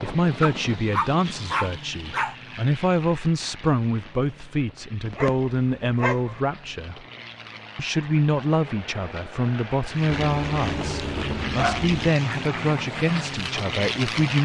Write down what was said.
If my virtue be a dancer's virtue, and if I have often sprung with both feet into gold and emerald rapture, should we not love each other from the bottom of our hearts? Must we then have a grudge against each other if we do